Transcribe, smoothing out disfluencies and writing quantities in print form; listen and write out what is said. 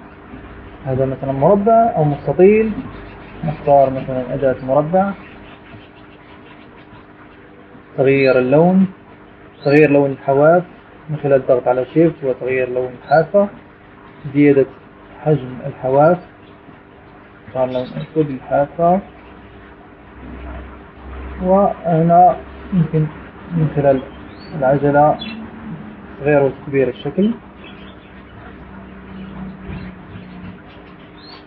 هذا مثلا مربع أو مستطيل، نختار مثلا أداة مربع، تغيير اللون، تغيير لون الحواف من خلال الضغط على شيفت وتغيير لون الحافة، زيادة حجم الحواف، صار لون أسود الحافة. وهنا يمكن من خلال العجلة تغيير وتكبير الشكل.